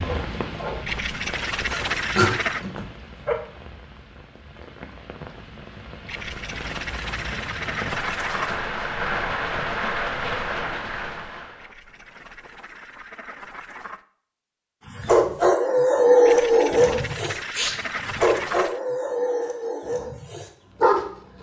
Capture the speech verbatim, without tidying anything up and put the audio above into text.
(no speech)